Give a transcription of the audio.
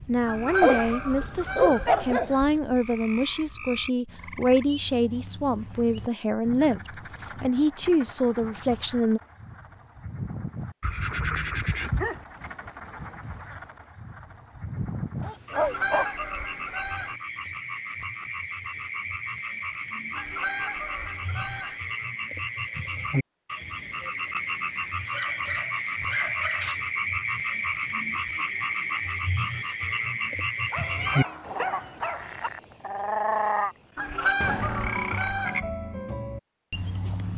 Now one day Mr. Stork came flying over the mushy squshy wady shady swamp where the heron lived, and he too saw the reflection in the